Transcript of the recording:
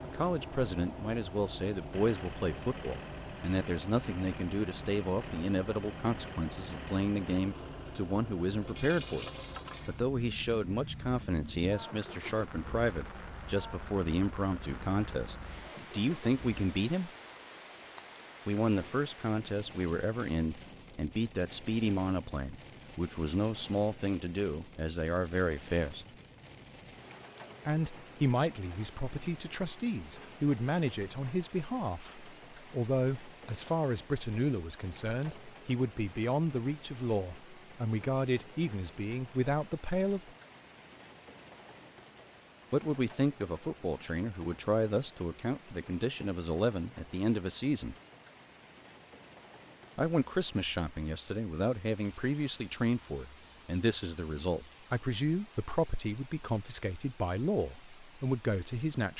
College president might as well say that boys will play football, and that there's nothing they can do to stave off the inevitable consequences of playing the game to one who isn't prepared for it. But though he showed much confidence, he asked Mr. Sharp in private, just before the impromptu contest, "Do you think we can beat him?" We won the first contest we were ever in and beat that speedy monoplane, which was no small thing to do, as they are very fast. And he might leave his property to trustees who would manage it on his behalf, although, as far as Britannula was concerned, he would be beyond the reach of law, and regarded even as being without the pale of... What would we think of a football trainer who would try thus to account for the condition of his 11 at the end of a season? I went Christmas shopping yesterday without having previously trained for it, and this is the result. I presume the property would be confiscated by law, and would go to his natural